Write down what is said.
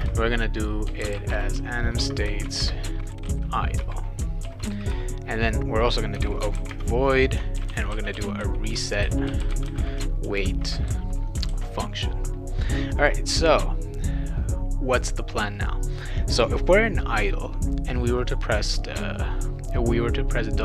We're gonna do it as anim states idle, and then we're also gonna do a void, and we're gonna do a reset wait function. Alright, so what's the plan now? So if we're in idle and we were to press